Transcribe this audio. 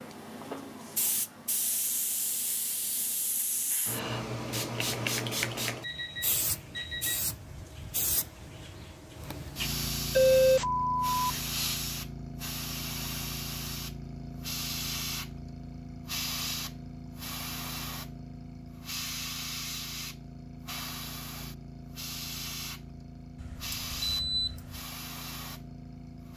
(no speech)